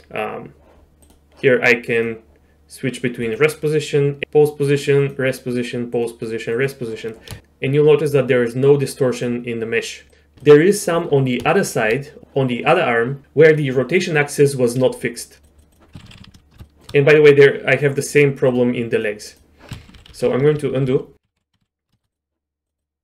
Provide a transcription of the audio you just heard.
Here I can switch between rest position, pose position, rest position, pose position, rest position. And you'll notice that there is no distortion in the mesh. There is some on the other side, on the other arm, where the rotation axis was not fixed. And by the way, there I have the same problem in the legs. So I'm going to undo.